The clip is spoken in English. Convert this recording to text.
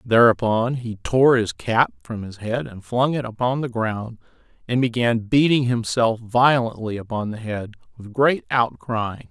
Thereupon he tore his cap from his head and flung it upon the ground, and began beating himself violently upon the head with great outcrying.